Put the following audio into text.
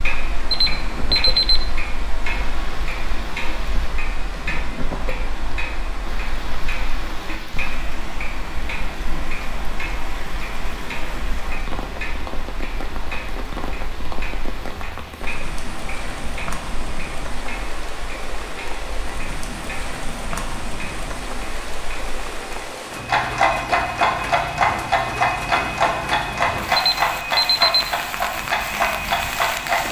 (no speech)